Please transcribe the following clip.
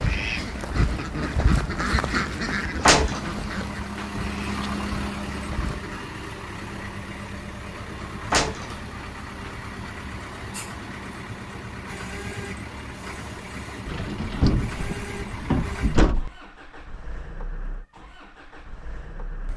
(no speech)